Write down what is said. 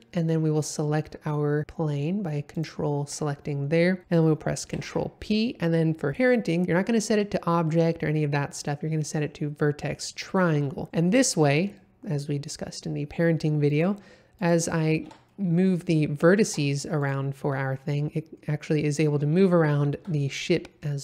And then we will select our plane by Control selecting there, and we'll press Control P. And then for parenting, you're not going to set it to object or any of that stuff. You're going to set it to vertex triangle. And this way, as we discussed in the parenting video, as I move the vertices around for our thing, it actually is able to move around the ship as